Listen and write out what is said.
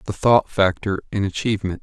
the thought factor in achievement.